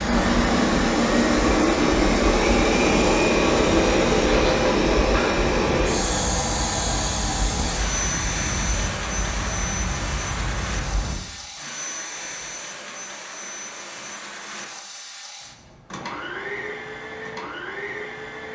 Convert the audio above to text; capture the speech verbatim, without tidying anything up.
(no speech)